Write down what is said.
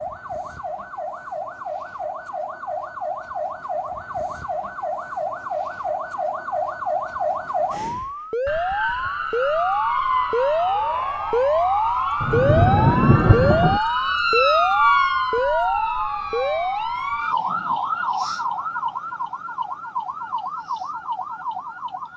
(no speech)